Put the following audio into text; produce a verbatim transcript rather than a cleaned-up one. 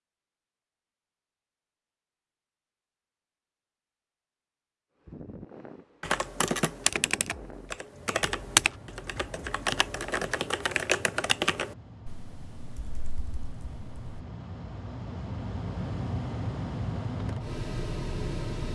(no speech)